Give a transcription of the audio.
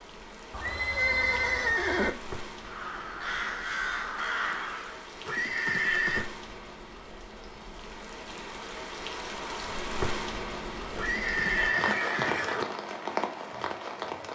(no speech)